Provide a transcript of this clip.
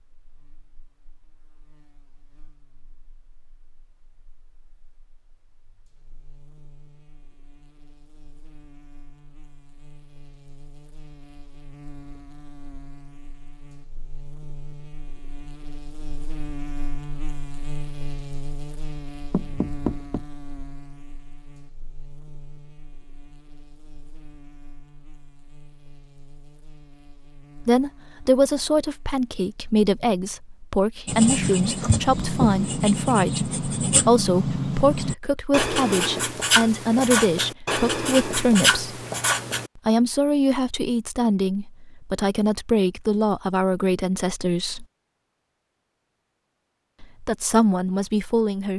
Then there was a sort of pancake made of eggs, pork, and mushrooms chopped fine and fried. Also, pork cooked with cabbage, and another dish cooked with turnips. I am sorry you have to eat standing, but I cannot break the law of our great ancestors. That someone must be fooling her.